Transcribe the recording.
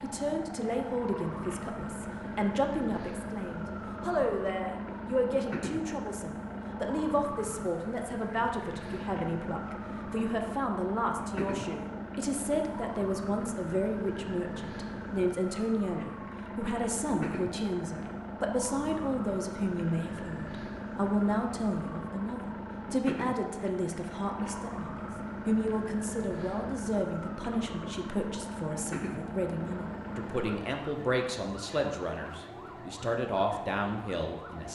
He turned to lay hold again of his cutlass, and jumping up exclaimed, "Hullo there, you are getting too troublesome. But leave off this sport and let's have a bout of it if you have any pluck, for you have found the last to your shoe." It is said that there was once a very rich merchant named Antoniano, who had a son called Cienzo. But beside all those of whom you may have heard, I will now tell you of another, to be added to the list of heartless stepmothers, whom you will consider well deserving the punishment she purchased for herself with ready money. After putting ample brakes on the sledge runners, we started off downhill in a